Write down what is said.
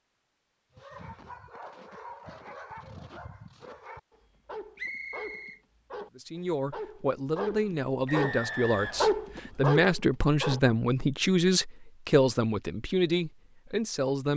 The seigneur what little they know of the industrial arts. The master punishes them when he chooses, kills them with impunity, and sells them